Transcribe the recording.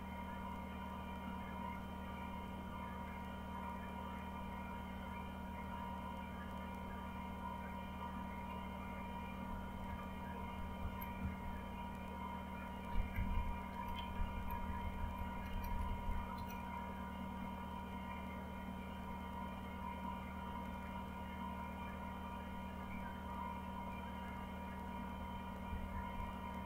(no speech)